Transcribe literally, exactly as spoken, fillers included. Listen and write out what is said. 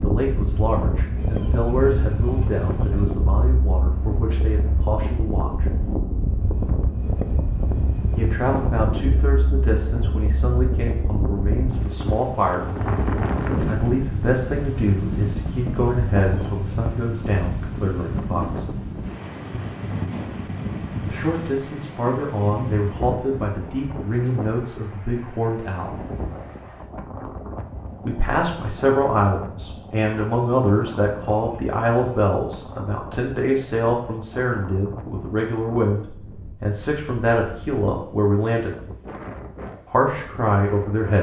The lake was large, and the Delawares had little doubt that it was the body of water for which they had been cautioned to watch. He had traveled about two-thirds of the distance when he suddenly came upon the remains of a small fire. "I believe the best thing to do is to keep going ahead until the sun goes down," declared Running Fox. A short distance farther on they were halted by the deep ringing notes of the big horned owl. We passed by several islands, and among others that called the Isle of Bells, about ten days' sail from Serendib with a regular wind, and six from that of Hela, where we landed. Harsh cried over their heads.